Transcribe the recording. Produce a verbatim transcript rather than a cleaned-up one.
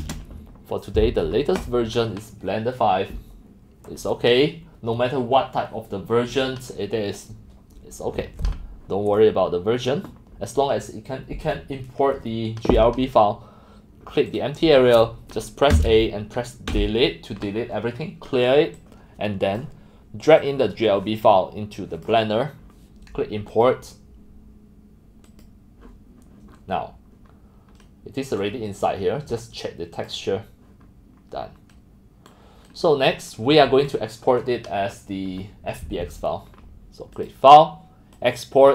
For today, the latest version is Blender five. It's okay, no matter what type of the versions it is, it's okay. Don't worry about the version, as long as it can it can import the G L B file. Click the empty area, just press A and press delete to delete everything, clear it, and then drag in the G L B file into the Blender. Click import. Now, it is already inside here, just check the texture. Done. So next, we are going to export it as the F B X file. So click File, Export.